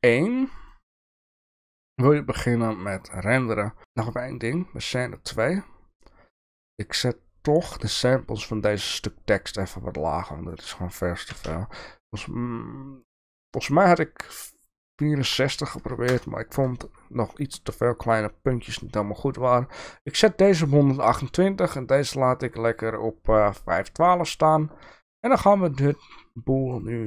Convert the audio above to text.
1. Wil je beginnen met renderen? Nog op één ding, we zijn er 2. Ik zet toch de samples van deze stuk tekst even wat lager, want dat is gewoon vers te veel. Volgens mij had ik 64 geprobeerd, maar ik vond nog iets te veel kleine puntjes niet helemaal goed waren. Ik zet deze op 128 en deze laat ik lekker op 512 staan. En dan gaan we dit boel nu